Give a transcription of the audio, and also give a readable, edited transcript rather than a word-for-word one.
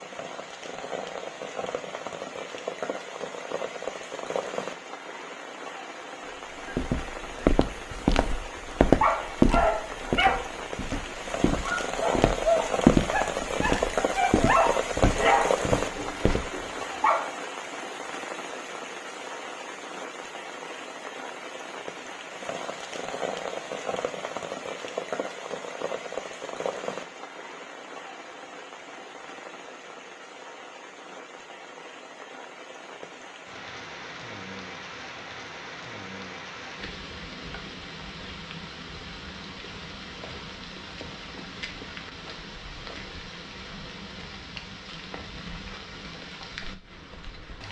(no speech)